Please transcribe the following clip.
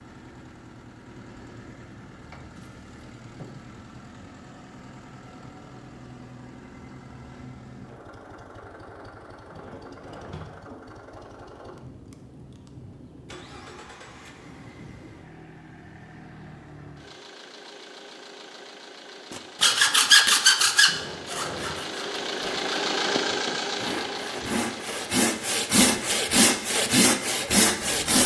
(no speech)